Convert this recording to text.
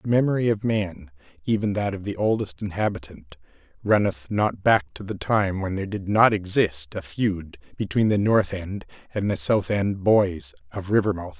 memory of man, even that of the oldest inhabitant, runneth not back to the time when there did not exist a feud between the North End and the South End boys of Rivermouth.